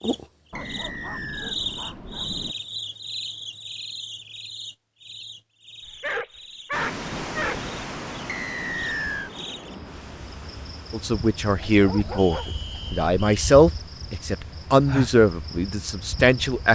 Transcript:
Of which are here recorded, and I myself accept unreservedly the substantial